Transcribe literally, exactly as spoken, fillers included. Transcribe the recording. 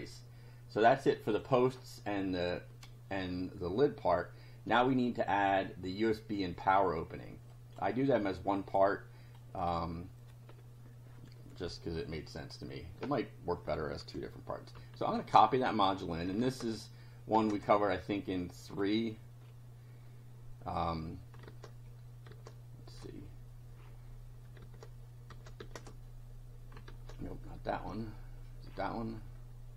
So that's it for the posts and the and the lid part. Now we need to add the U S B and power opening. I do them as one part, um, just because it made sense to me. It might work better as two different parts. So I'm going to copy that module in, and this is one we covered, I think, in three. Um, let's see. Nope, not that one. Is it that one?